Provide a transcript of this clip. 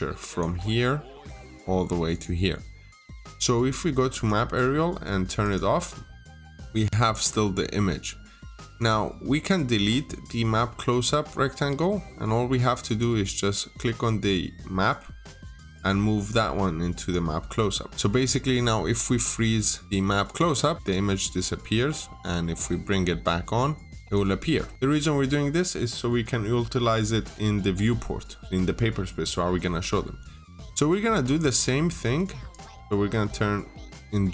from here all the way to here. So if we go to map aerial and turn it off, we have still the image. Now we can delete the map close-up rectangle, and all we have to do is just click on the map and move that one into the map close-up. So basically now if we freeze the map close-up, the image disappears, and if we bring it back on, it will appear. The reason we're doing this is so we can utilize it in the viewport, in the paper space. So how are we gonna show them? So we're gonna do the same thing. So we're gonna turn in